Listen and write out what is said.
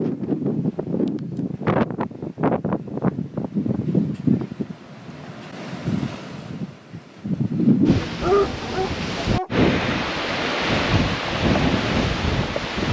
(no speech)